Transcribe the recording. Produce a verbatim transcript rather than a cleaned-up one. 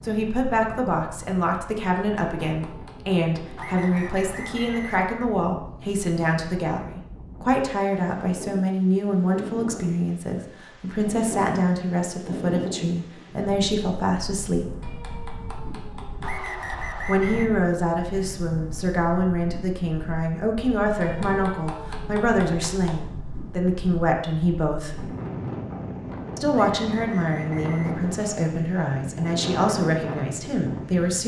So he put back the box and locked the cabinet up again, and, having replaced the key in the crack in the wall, hastened down to the gallery. Quite tired out by so many new and wonderful experiences, the princess sat down to rest at the foot of a tree, and there she fell fast asleep. When he arose out of his swoon, Sir Gawain ran to the king, crying, "O King Arthur, mine uncle, my brothers are slain." Then the king wept, and he both. Still watching her admiringly when the princess opened her eyes, and as she also recognized him, they were soon